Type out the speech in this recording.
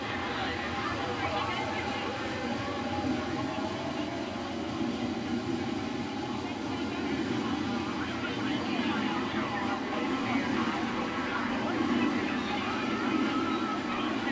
(no speech)